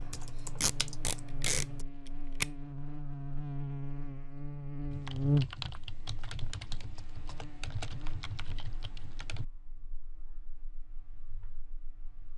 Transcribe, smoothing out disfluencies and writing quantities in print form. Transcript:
(no speech)